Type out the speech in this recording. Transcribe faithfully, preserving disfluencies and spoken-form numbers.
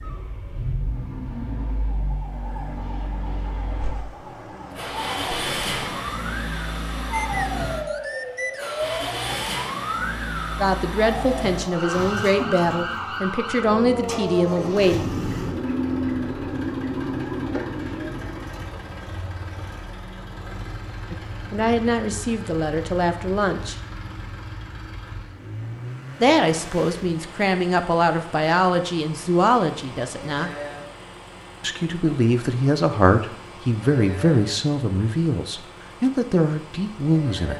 Forgot the dreadful tension of his own great battle, and pictured only the tedium of waiting. And I had not received the letter till after lunch. That, I suppose, means cramming up a lot of biology and zoology, does it not? Ask you to believe that he has a heart he very, very seldom reveals, and that there are deep wounds in it,